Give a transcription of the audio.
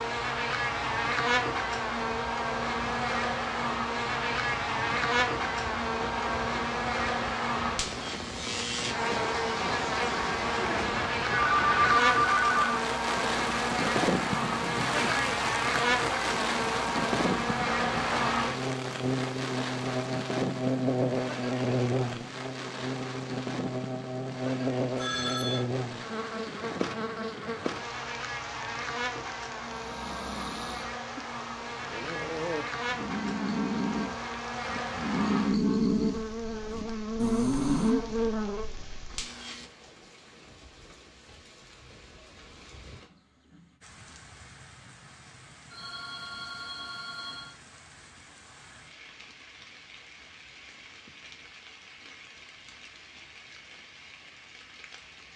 (no speech)